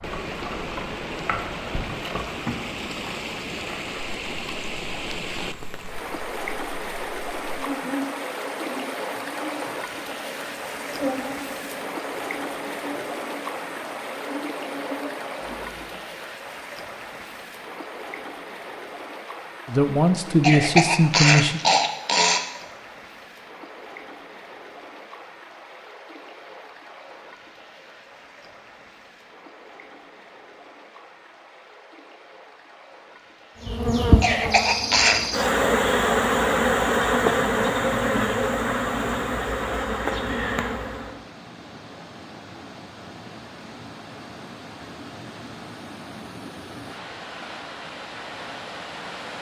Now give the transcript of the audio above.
There wants to be assistant commission.